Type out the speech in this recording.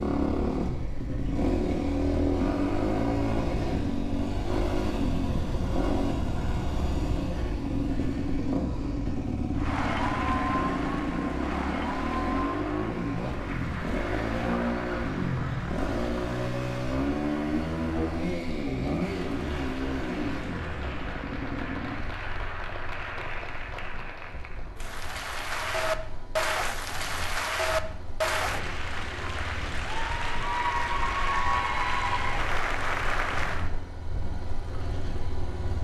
(no speech)